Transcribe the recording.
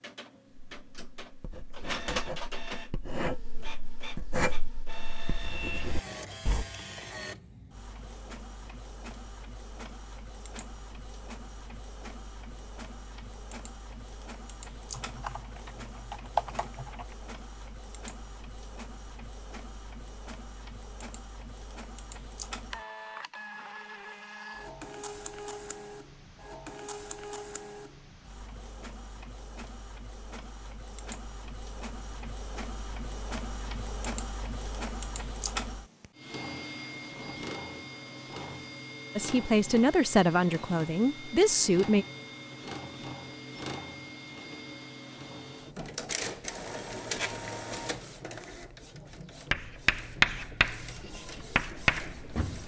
He placed another set of underclothing. This suit may...